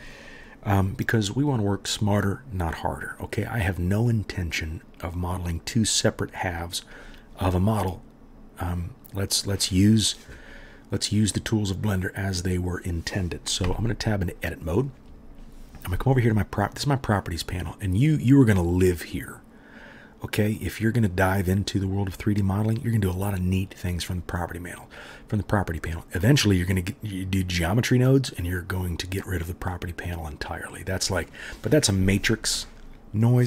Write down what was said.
because we want to work smarter, not harder. Okay, I have no intention of modeling two separate halves of a model. Let's use the tools of Blender as they were intended. So I'm going to tab into edit mode. I'm going to come over here to my this is my properties panel, and you are going to live here. Okay, if you're going to dive into the world of 3D modeling, you're going to do a lot of neat things from the property panel. Eventually, you're going to do geometry nodes, and you're going to get rid of the property panel entirely. But that's a matrix noise.